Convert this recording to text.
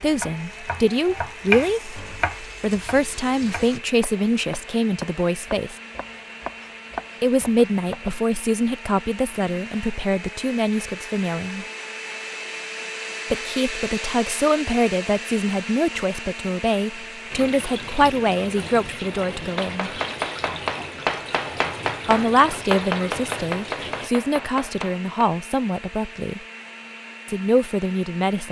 Susan, did you? Really? For the first time, a faint trace of interest came into the boy's face. It was midnight before Susan had copied this letter and prepared the 2 manuscripts for mailing. But Keith, with a tug so imperative that Susan had no choice but to obey, turned his head quite away as he groped for the door to go in. On the last day of the nurse's stay, Susan accosted her in the hall somewhat abruptly. Said no further needed medicine.